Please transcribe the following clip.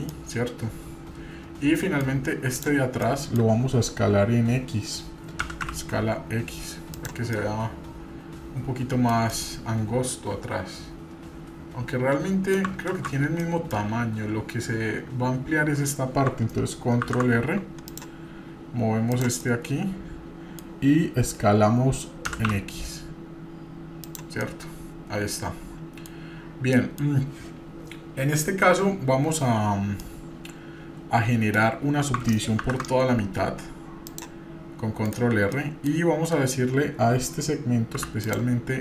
¿cierto? Y finalmente este de atrás lo vamos a escalar en X, escala X, para que se vea un poquito más angosto atrás. Aunque realmente creo que tiene el mismo tamaño, lo que se va a ampliar es esta parte. Entonces control R, movemos este aquí y escalamos en X, ¿cierto? Ahí está. Bien, en este caso vamos a generar una subdivisión por toda la mitad con control R y vamos a decirle a este segmento, especialmente